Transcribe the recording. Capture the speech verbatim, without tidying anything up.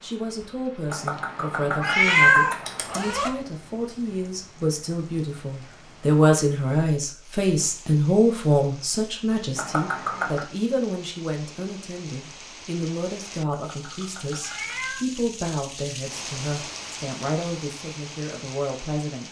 She was a tall person of rather fair habit, and in spite of forty years was still beautiful. There was in her eyes, face, and whole form such majesty that even when she went unattended, in the modest garb of a priestess, people bowed their heads to her. Stamp right over the signature of the royal president.